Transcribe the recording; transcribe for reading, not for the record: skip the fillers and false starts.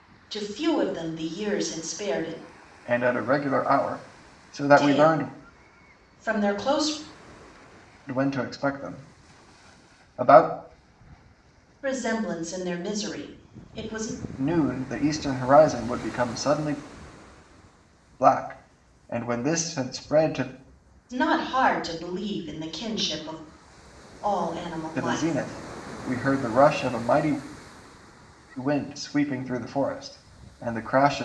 To few of them the years had spared it. And at a regular hour, so that we learned from their close when to expect them. About resemblance in their misery. It was noon, the eastern horizon would become suddenly black, and when this had spread to not hard to believe in the kinship of all animal life. To the zenith, we heard the rush of a mighty wind sweeping through the forest, and the crash of